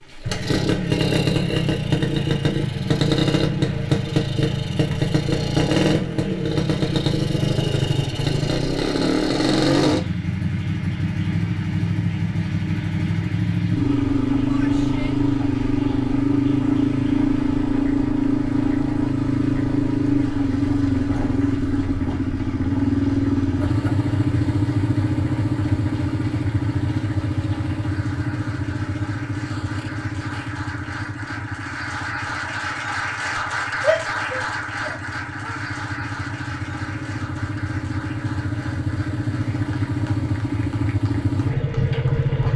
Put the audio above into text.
(no speech)